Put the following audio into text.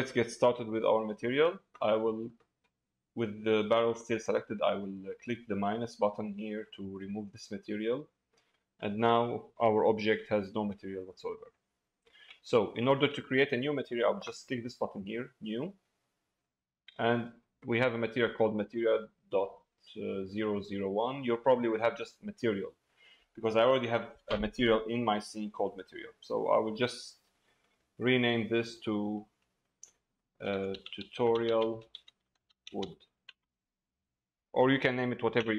Let's get started with our material. With the barrel still selected, I will click the minus button here to remove this material. And now our object has no material whatsoever. So in order to create a new material, I'll just click this button here, new. And we have a material called material.001. You probably will have just material, because I already have a material in my scene called material. So I will just rename this to tutorial wood, or you can name it whatever